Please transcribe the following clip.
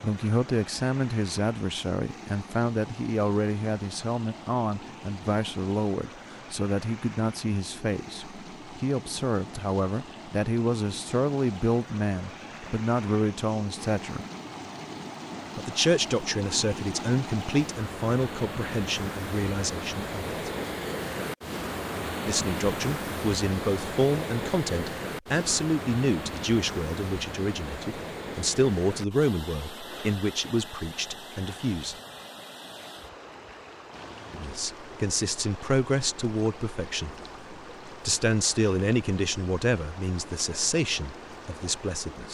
Don Quixote examined his adversary and found that he already had his helmet on and visor lowered, so that he could not see his face. He observed, however, that he was a sturdily built man, but not very tall in stature. But the church doctrine asserted its own complete and final comprehension and realization of it. This new doctrine was in both form and content absolutely new to the Jewish world in which it originated, and still more to the Roman world in which it was preached and diffused. This consists in progress toward perfection. To stand still in any condition whatever means the cessation of this blessedness.